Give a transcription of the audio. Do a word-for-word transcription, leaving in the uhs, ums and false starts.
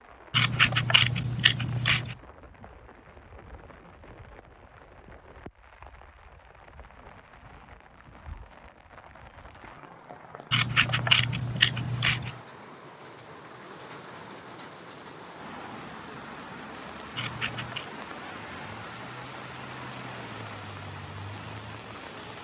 (no speech)